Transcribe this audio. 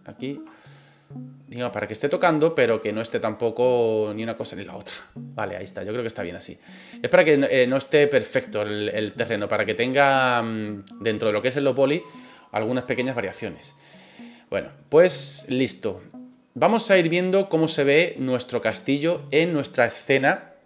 Aquí, digamos, para que esté tocando, pero que no esté tampoco ni una cosa ni la otra. Vale, ahí está, yo creo que está bien así. Es para que no esté perfecto el terreno, para que tenga, dentro de lo que es el low poly, algunas pequeñas variaciones. Bueno, pues listo. Vamos a ir viendo cómo se ve nuestro castillo en nuestra escena